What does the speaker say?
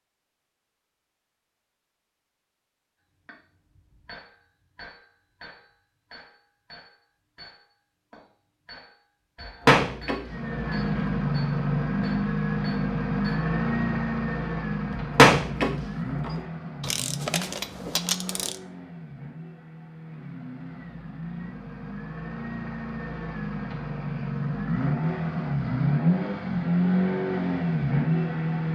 (no speech)